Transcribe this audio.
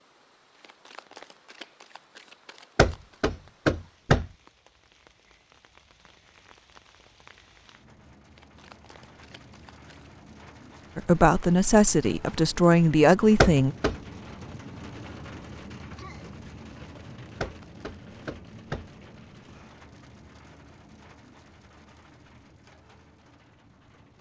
About the necessity of destroying the ugly thing